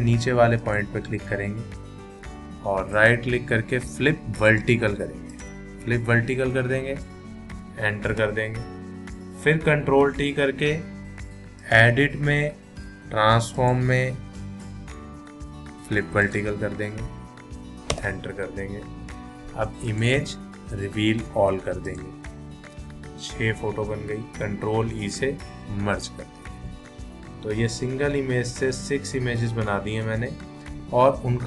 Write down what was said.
नीचे वाले पॉइंट पे क्लिक करेंगे और राइट क्लिक करके फ्लिप वर्टिकल करेंगे, फ्लिप वर्टिकल कर देंगे, एंटर कर देंगे। फिर कंट्रोल टी करके एडिट में ट्रांसफॉर्म में फ्लिप वर्टिकल कर देंगे, एंटर कर देंगे। अब इमेज रिवील ऑल कर देंगे, 6 फोटो बन गई। कंट्रोल ई से मर्ज कर देंगे। तो ये सिंगल इमेज से 6 इमेजेस बना दी हैं मैंने और उनका